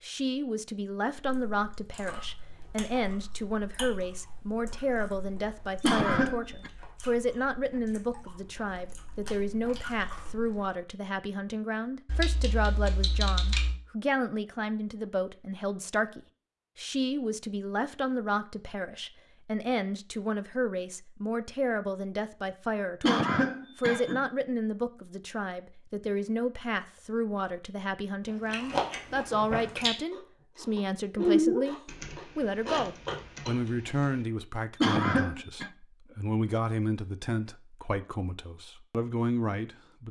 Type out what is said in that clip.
She was to be left on the rock to perish, an end to one of her race more terrible than death by fire or torture. For is it not written in the book of the tribe that there is no path through water to the happy hunting ground? First to draw blood was John, who gallantly climbed into the boat and held Starkey. She was to be left on the rock to perish, an end to one of her race more terrible than death by fire or torture. For is it not written in the book of the tribe that there is no path through water to the happy hunting ground? That's all right, Captain, Smee answered complacently. We let her go. When we returned, he was practically unconscious, and when we got him into the tent, quite comatose. Of going right,